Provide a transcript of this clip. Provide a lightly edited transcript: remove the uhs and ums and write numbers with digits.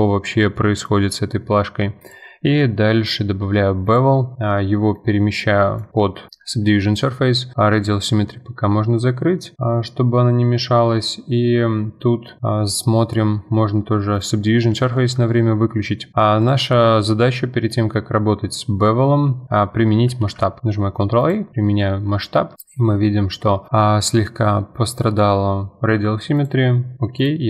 вообще происходит с этой плашкой. И дальше добавляю bevel, его перемещаю под Subdivision Surface, Radial Symmetry пока можно закрыть, чтобы она не мешалась. И тут смотрим, можно тоже Subdivision Surface на время выключить. А наша задача перед тем, как работать с bevel, применить масштаб. Нажимаю Ctrl-A, применяю масштаб. Мы видим, что слегка пострадала Radial Symmetry. Окей,